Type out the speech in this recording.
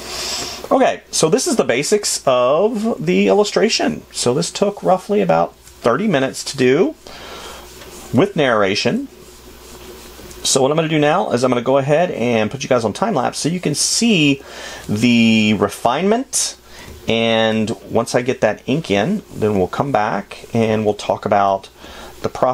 Okay, so this is the basics of the illustration. So this took roughly about 30 minutes to do with narration. So what I'm going to do now is I'm going to go ahead and put you guys on time lapse so you can see the refinement. And once I get that ink in, then we'll come back and we'll talk about the process.